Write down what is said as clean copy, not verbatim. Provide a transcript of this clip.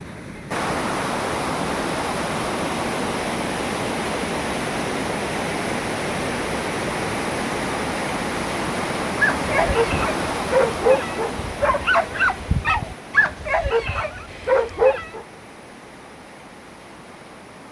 (no speech)